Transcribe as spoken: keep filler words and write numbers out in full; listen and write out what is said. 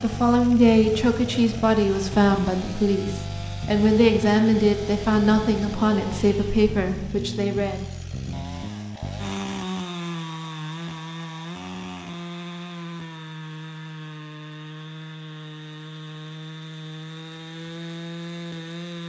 The following day, Chokichi's body was found by the police, and when they examined it, they found nothing upon it save a paper, which they read.